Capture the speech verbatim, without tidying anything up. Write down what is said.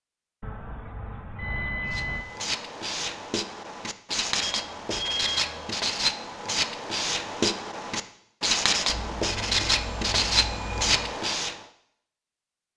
(no speech)